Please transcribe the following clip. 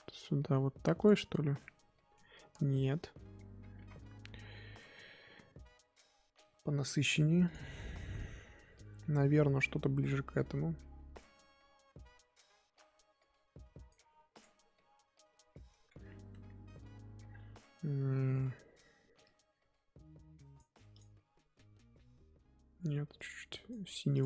Сюда вот такой, что ли? Нет. Понасыщеннее. Наверное, что-то ближе к этому. Нет, чуть-чуть синего.